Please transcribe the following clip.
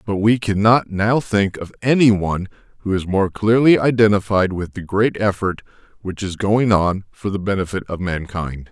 But we cannot now think of anyone who is more clearly identified with the great effort which is going on for the benefit of mankind.